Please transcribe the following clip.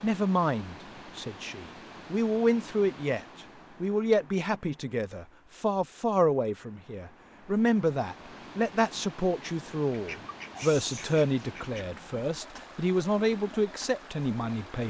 "Never mind," said she. "We will win through it yet. We will yet be happy together, far, far away from here. Remember that. Let that support you through all." Verse attorney declared first that he was not able to accept any money paid